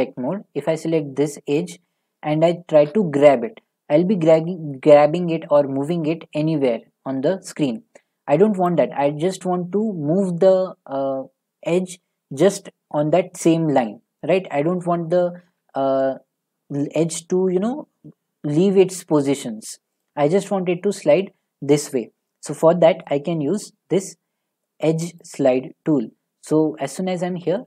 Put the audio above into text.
mode. If I select this edge and I try to grab it, I'll be grabbing it or moving it anywhere on the screen. I don't want that. I just want to move the edge just on that same line, right? I don't want the edge to leave its positions. I just want it to slide this way. So for that I can use this edge slide tool. So as soon as I'm here,